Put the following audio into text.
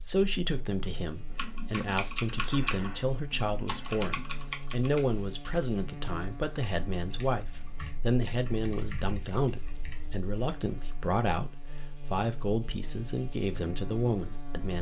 So she took them to him, and asked him to keep them till her child was born, and no one was present at the time but the headman's wife. Then the headman was dumbfounded, and reluctantly brought out 5 gold pieces and gave them to the woman. The headman